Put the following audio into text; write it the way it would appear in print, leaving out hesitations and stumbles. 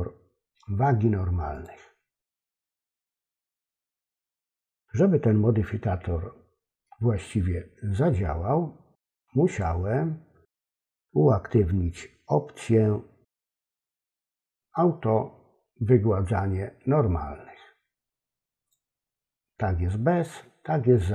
wagi normalnych. Żeby ten modyfikator właściwie zadziałał, musiałem uaktywnić opcję auto wygładzanie normalnych. Tak jest bez, tak jest za.